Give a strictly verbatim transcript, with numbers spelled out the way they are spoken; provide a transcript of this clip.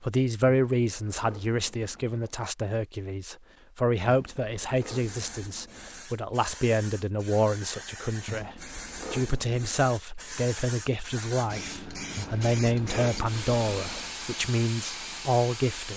For these very reasons had Eurystheus given the task to Hercules, for he hoped that his hated existence would at last be ended in a war in such a country. Jupiter himself gave her the gift of life, and they named her Pandora, which means all-gifted.